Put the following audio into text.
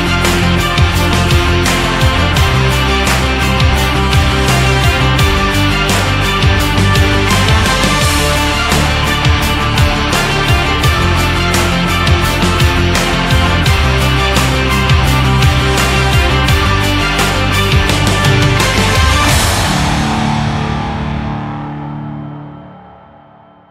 (no speech)